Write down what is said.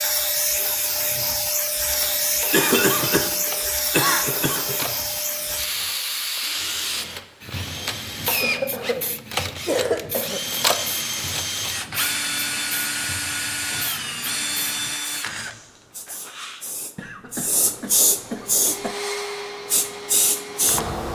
(no speech)